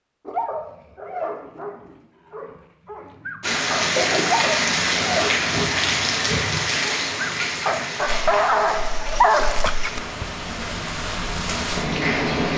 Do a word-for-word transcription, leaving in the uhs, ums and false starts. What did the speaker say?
(no speech)